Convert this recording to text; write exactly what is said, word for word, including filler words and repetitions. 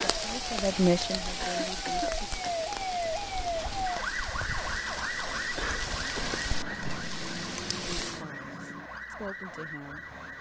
Also, that mission has already been picked. Spoken to him,